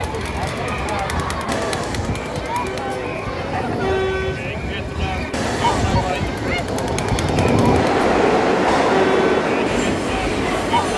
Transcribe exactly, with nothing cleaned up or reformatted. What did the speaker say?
(no speech)